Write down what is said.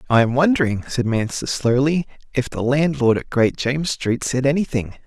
"I am wondering," said Mansus slowly, "if the landlord at Great James Street said anything."